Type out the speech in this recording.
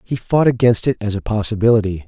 He fought against it as a possibility.